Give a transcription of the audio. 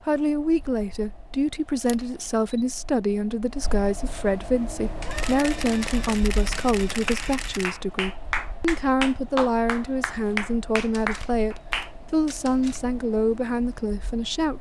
Hardly a week later, duty presented itself in his study under the disguise of Fred Vincy, now returned from Omnibus College with his bachelor's degree. When Karen put the lyre into his hands and taught him how to play it, till the sun sank low behind the cliff and a shout